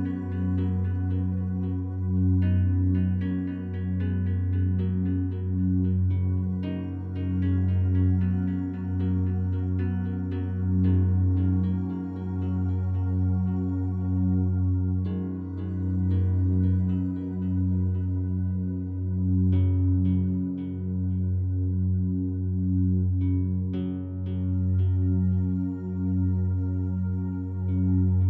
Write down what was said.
(no speech)